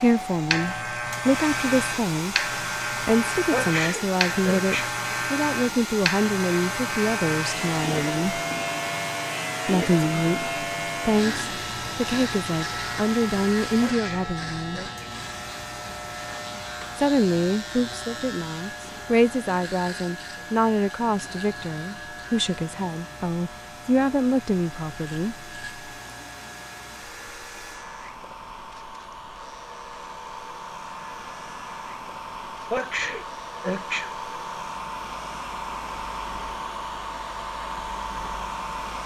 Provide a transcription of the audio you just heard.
Here, Foreman. Look after this thing, and stick it somewhere so I can hit it without looking through 150 others tomorrow morning. Nothing, mate. Thanks. The cake is like underdone India rubber. Suddenly, Fuchs looked at Max, raised his eyebrows, and nodded across to Victor, who shook his head. Oh, you haven't looked at me properly. Action.